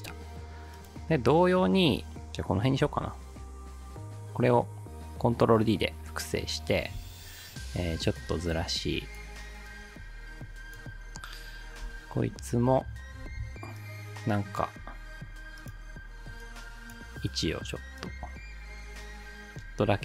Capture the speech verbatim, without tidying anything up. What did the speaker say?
た。で、同様に、じゃあこの辺にしようかな。これをコントロール ディー で複製して、えー、ちょっとずらし、こいつも、なんか、位置をちょっと、ちょっとだけ